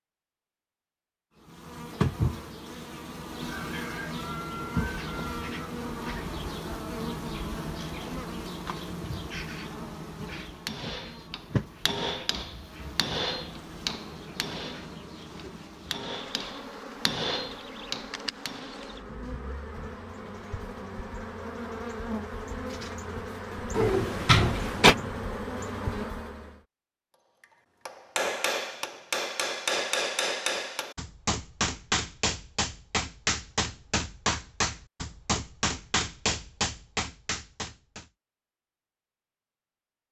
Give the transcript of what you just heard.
(no speech)